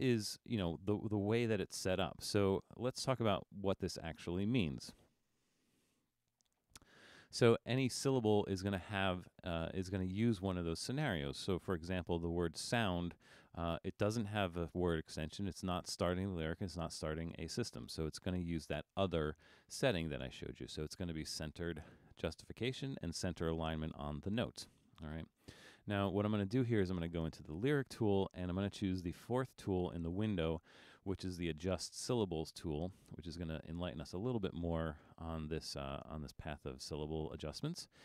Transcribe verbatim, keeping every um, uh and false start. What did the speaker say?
is, you know, the the way that it's set up. So let's talk about what this actually means. So any syllable is going to have uh, is going to use one of those scenarios. So for example, the word sound, uh, it doesn't have a word extension. It's not starting the lyric. It's not starting a system. So it's going to use that other setting that I showed you. So it's going to be centered justification and center alignment on the note. All right. Now what I'm going to do here is I'm going to go into the lyric tool, and I'm going to choose the fourth tool in the window, which is the adjust syllables tool, which is going to enlighten us a little bit more on this uh, on this path of syllable adjustments.